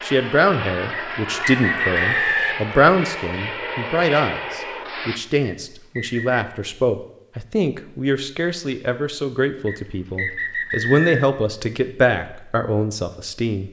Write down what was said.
She had brown hair, which didn't curl, a brown skin, and bright eyes, which danced when she laughed or spoke. I think we are scarcely ever so grateful to people as when they help us to get back our own self-esteem.